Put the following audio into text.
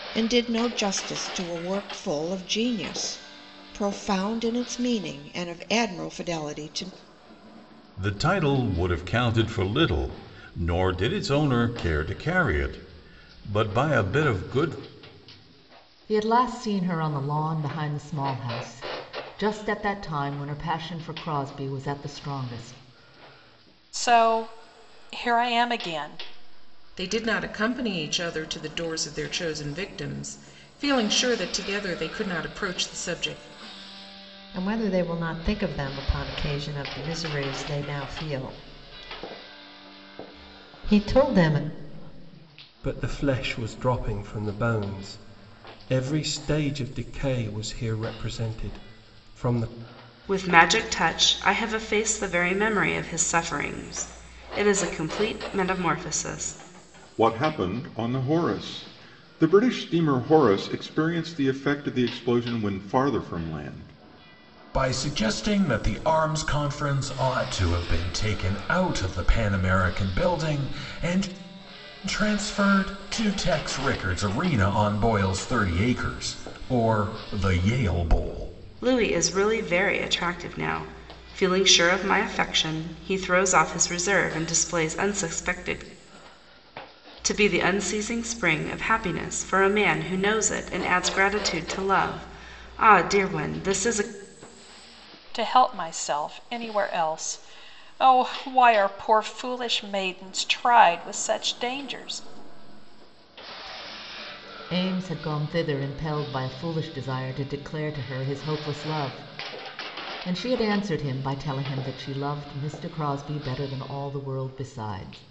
and did no justice to a work full of genius, profound in its meaning, and of admirable fidelity to... The title would have counted for little, nor did its owner care to carry it, but by a bit of good... He had last seen her on the lawn behind the small house, just at that time when her passion for Crosby was at the strongest. So, here I am again. They did not accompany each other to the doors of their chosen victims, feeling sure that together they could not approach the subject. And whether they will not think of them upon occasion of the miseries they now feel. He told them... But the flesh was dropping from the bones. Every stage of decay was here represented. With magic touch, I have effaced the very memory of his sufferings. It is a complete metamorphosis. What happened on the Horace? The British steamer Horace experienced the effect of the explosion when farther from land. By suggesting that the arms conference ought to have been taken out of the Pan American building and transferred to Tex Rickards Arena on Boyle's 30 acres, or the Yale Bowl. Louis is really very attractive now. Feeling sure of my affection, he throws off his reserve and displays unsuspected to be the unceasing spring of happiness for a man who knows it and adds gratitude to love. Ah, dear one, this is a... To help myself anywhere else. Oh, why are poor foolish maidens tried with such dangers? Ames had gone thither impelled by a foolish desire to declare to her his hopeless love, and she had answered him by telling him that she loved Mr. Crosby better than all the world besides.